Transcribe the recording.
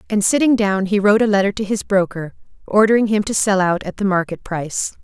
and sitting down he wrote a letter to his broker, ordering him to sell out at the market price.